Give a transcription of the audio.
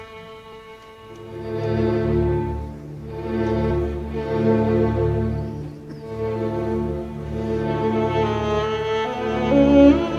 (no speech)